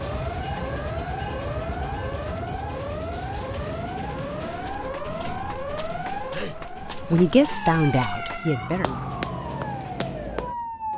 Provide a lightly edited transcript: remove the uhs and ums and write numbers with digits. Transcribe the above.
When he gets found out, he had better...